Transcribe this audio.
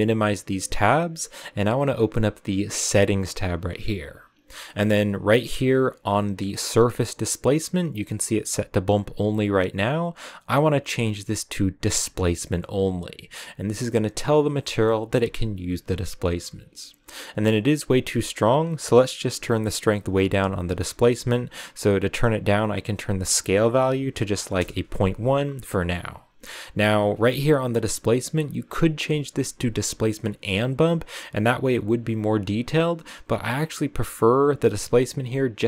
minimize these tabs, and I want to open up the settings tab right here. And then right here on the surface displacement, you can see it's set to bump only right now. I want to change this to displacement only. And this is going to tell the material that it can use the displacements. And then it is way too strong, so let's just turn the strength way down on the displacement. So to turn it down, I can turn the scale value to just like a 0.1 for now. Now, right here on the displacement, you could change this to displacement and bump, and that way it would be more detailed, but I actually prefer the displacement here just